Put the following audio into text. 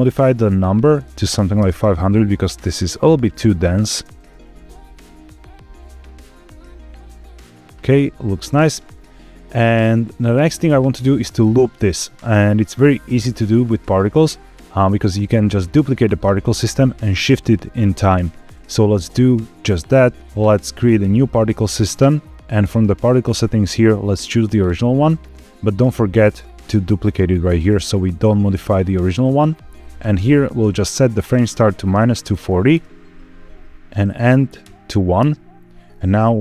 modify the number to something like 500 because this is a little bit too dense. Okay, looks nice. And the next thing I want to do is to loop this, and it's very easy to do with particles because you can just duplicate the particle system and shift it in time. So let's do just that. Let's create a new particle system, and from the particle settings here, let's choose the original one, but don't forget to duplicate it right here so we don't modify the original one. And here we'll just set the frame start to -240 and end to 1. And now